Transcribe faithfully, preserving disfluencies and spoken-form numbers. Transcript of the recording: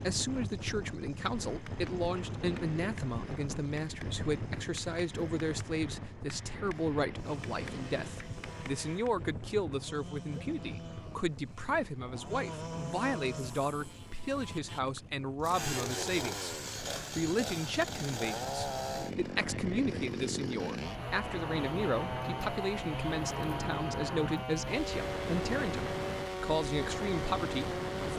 As soon as the churchmen in council, it launched an anathema against the masters who had exercised over their slaves this terrible right of life and death. The seigneur could kill the serf with impunity, could deprive him of his wife, violate his daughter, pillage his house, and rob him of his savings. Religion checked his invasions. It excommunicated the seigneur. After the reign of Nero, depopulation commenced in towns as noted as Antium and Tarentum, causing extreme poverty,